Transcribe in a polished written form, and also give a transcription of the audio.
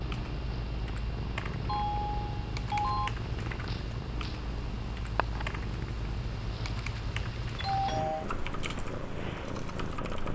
(no speech)